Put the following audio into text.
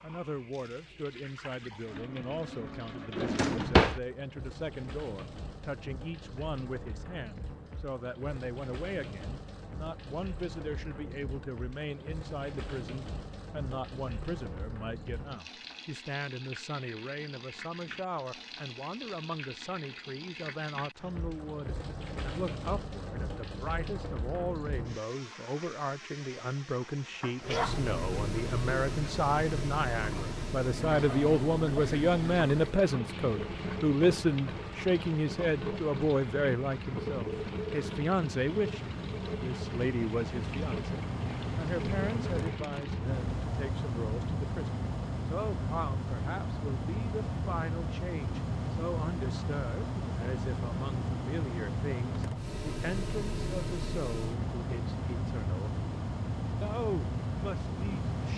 Another warder stood inside the building and also counted the visitors as they entered a second door, touching each one with his hand, so that when they went away again, not one visitor should be able to remain inside the prison, and not one prisoner might get out. You stand in the sunny rain of a summer shower, and wander among the sunny trees of an autumnal wood, and look upward at the brightest of all rainbows overarching the unbroken sheet of snow on the American side of Niagara. By the side of the old woman was a young man in a peasant's coat, who listened, shaking his head, to a boy very like himself. His fiancée wished this lady was his fiancée, and her parents had advised them to take some rolls to the prison. So calm, perhaps, will be the final change, so undisturbed, as if among familiar things, the entrance of the soul to its eternal. No, must be